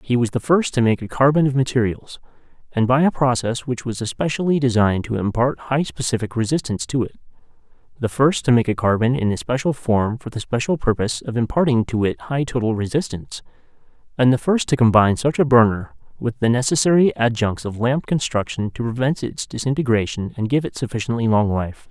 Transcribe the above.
He was the first to make a carbon of materials, and by a process which was especially designed to impart high specific resistance to it. The first to make a carbon in a special form for the special purpose of imparting to it high total resistance, and the first to combine such a burner with the necessary adjuncts of lamp construction to prevent its disintegration and give it sufficiently long life.